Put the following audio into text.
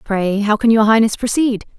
Pray, how can your highness proceed?